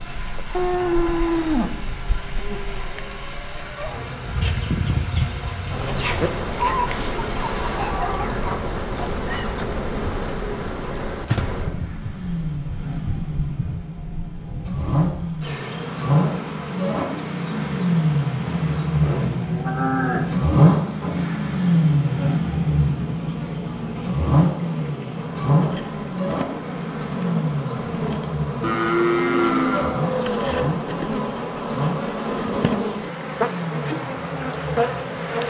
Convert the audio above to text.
(no speech)